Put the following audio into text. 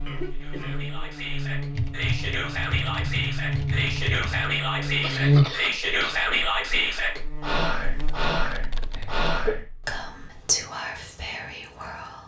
Come to our fairy world.